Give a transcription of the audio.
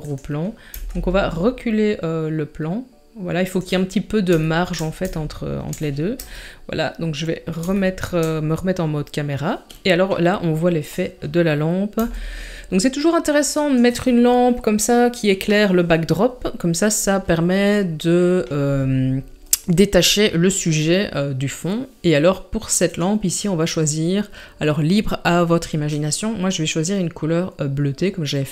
gros plan. Donc on va reculer le plan. Voilà, il faut qu'il y ait un petit peu de marge en fait entre les deux. Voilà, donc je vais me remettre en mode caméra. Et alors là, on voit l'effet de la lampe. Donc c'est toujours intéressant de mettre une lampe comme ça qui éclaire le backdrop. Comme ça, ça permet de détacher le sujet du fond. Et alors pour cette lampe ici, on va choisir, alors libre à votre imagination, moi je vais choisir une couleur bleutée comme j'avais